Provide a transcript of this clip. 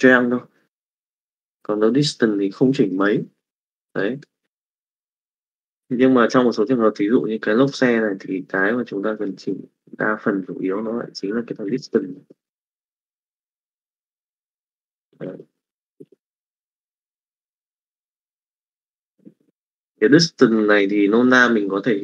strength thôi. Còn đâu distance thì không chỉnh mấy. Đấy. Nhưng mà trong một số trường hợp ví dụ như cái lốp xe này thì cái mà chúng ta cần chỉnh đa phần chủ yếu nó lại chính là cái thằng distance. Đấy. Cái distance này thì nôm na mình có thể